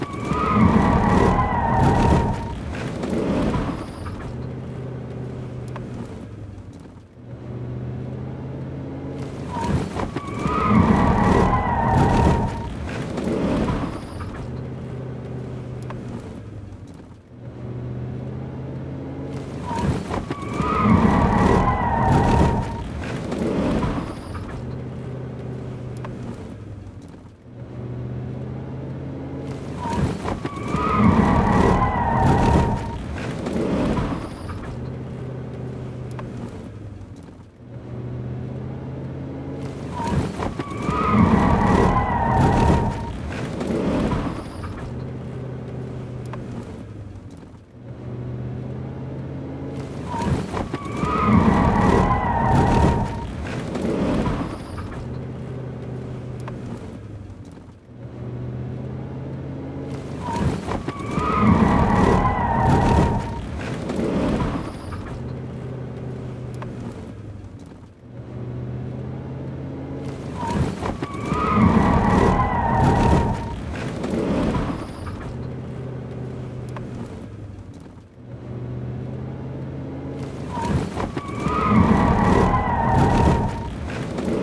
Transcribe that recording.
(no speech)